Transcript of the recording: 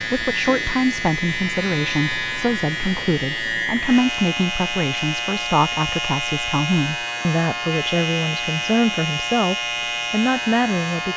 With but short time spent in consideration, so Zed concluded, and commenced making preparations for a stalk after Cassius Calhoun. That for which everyone is concerned for himself, and not mattering what